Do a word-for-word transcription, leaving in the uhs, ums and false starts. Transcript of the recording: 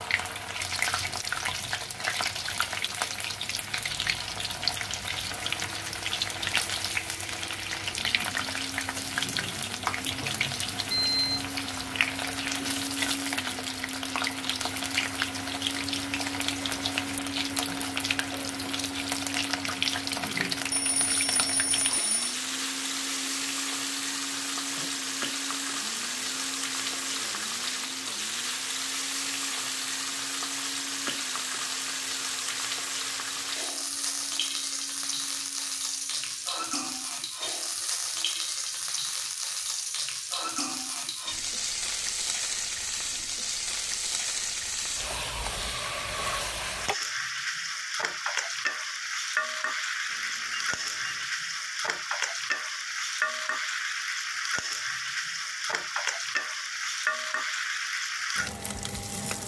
(no speech)